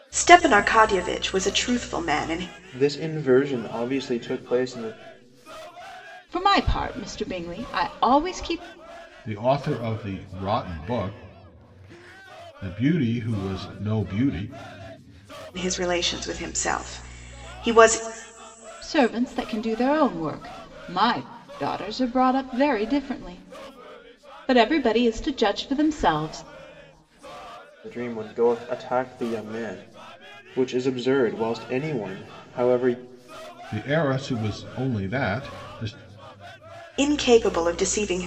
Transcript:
Stepan Arkadyevitch was a truthful man, and this inversion obviously took place in the... For my part, Mr. Bingley, I always keep... The author of the rotten book, the beauty who was no beauty... His relations with himself. He was... Servants that can do their own work. My daughters are brought up very differently. But everybody is to judge for themselves. The dream would go attack the young man, which is absurd, whilst anyone, however... The heiress who was only that... is incapable of deceiving